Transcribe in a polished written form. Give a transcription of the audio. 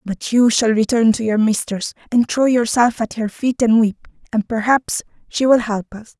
But you shall return to your mistress and throw yourself at her feet and weep, and perhaps she will help us."